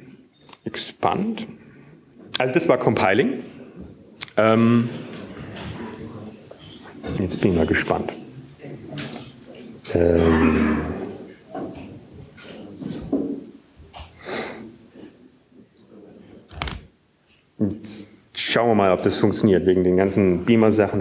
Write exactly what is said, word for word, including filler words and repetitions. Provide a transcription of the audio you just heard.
Expand. Also das war Compiling. Ähm, jetzt bin ich mal gespannt. Ähm, jetzt schauen wir mal, ob das funktioniert, wegen den ganzen Beamer-Sachen.